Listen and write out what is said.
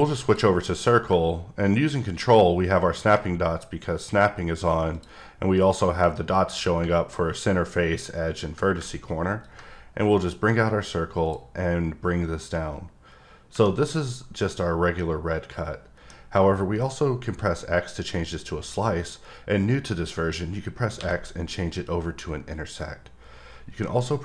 We'll just switch over to circle, and using control we have our snapping dots because snapping is on, and we also have the dots showing up for center face, edge, and vertice corner. And we'll just bring out our circle and bring this down. So this is just our regular red cut. However, we also can press X to change this to a slice, and new to this version you can press X and change it over to an intersect. You can also